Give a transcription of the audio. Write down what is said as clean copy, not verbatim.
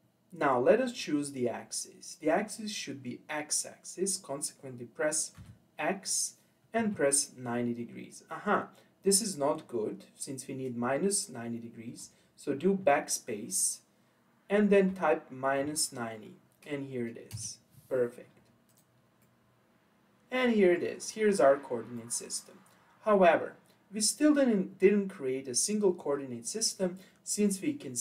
Now let us choose the axis. The axis should be x-axis. Consequently, press X and press 90 degrees. This is not good since we need minus 90 degrees. So do backspace and then type minus 90. And here it is. Perfect. And here it is. Here's our coordinate system. However, we still didn't create a single coordinate system since we can